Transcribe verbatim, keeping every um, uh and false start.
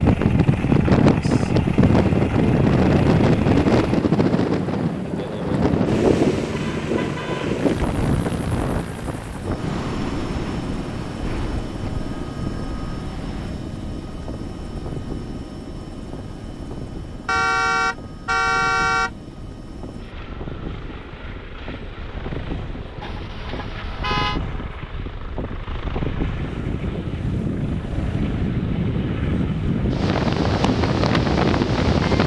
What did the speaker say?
(no speech)